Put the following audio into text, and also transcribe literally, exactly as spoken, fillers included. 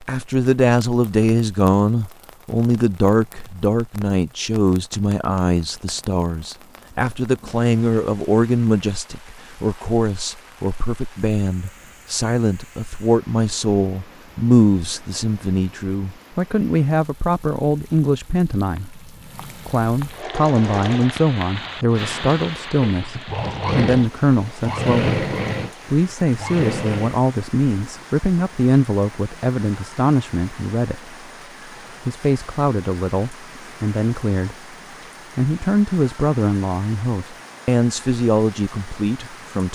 After the dazzle of day is gone, only the dark, dark night shows to my eyes the stars. After the clangor of organ majestic, or chorus, or perfect band, silent athwart my soul, moves the symphony true. Why couldn't we have a proper old English pantomime? Clown, Columbine, and so on. There was a startled stillness, and then the Colonel said slowly, "Please say seriously what all this means." Ripping up the envelope with evident astonishment, he read it. His face clouded a little, and then cleared, and he turned to his brother-in-law and host. Anne's physiology complete, from